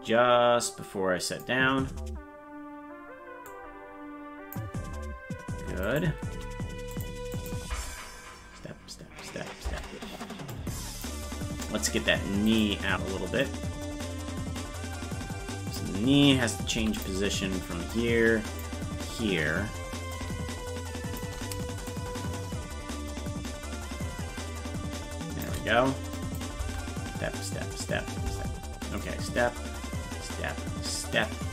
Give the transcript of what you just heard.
just before I set down. Good. Step, step, step, step. Let's get that knee out a little bit. So the knee has to change position from here to here. There we go. Step, step, step, step. Okay, step, step, step,